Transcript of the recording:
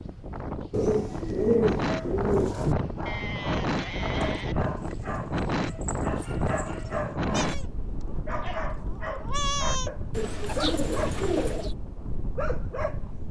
(no speech)